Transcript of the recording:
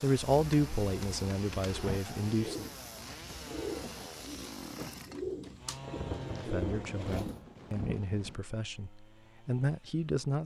There is all due politeness in Enderby's way of inducing. Defender children in his profession, and that he does not